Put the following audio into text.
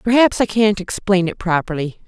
Perhaps I can't explain it properly.